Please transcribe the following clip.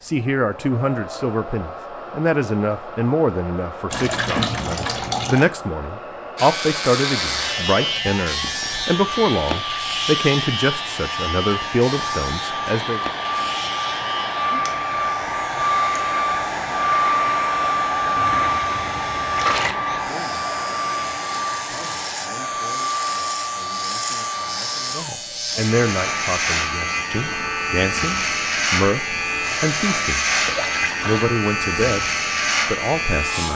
See, here are 200 silver pennies, and that is enough and more than enough for 6 drachms of money." The next morning off they started again, bright and early, and before long they came to just such another field of stones as they were. And there night caught them again, drinking, dancing, mirth, and feasting. Nobody went to bed, but all passed the night